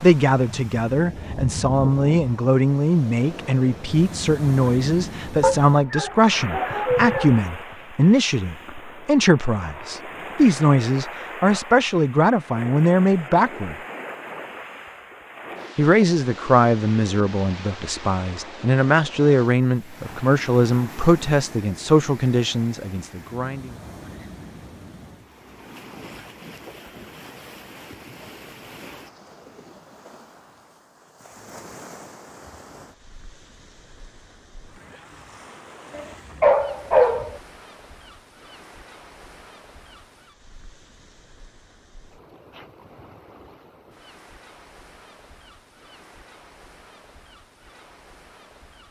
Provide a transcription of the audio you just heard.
They gathered together and solemnly and gloatingly make and repeat certain noises that sound like discretion, acumen, initiative, enterprise. These noises are especially gratifying when they are made backward. He raises the cry of the miserable and the despised, and in a masterly arraignment of commercialism, protests against social conditions, against the grinding.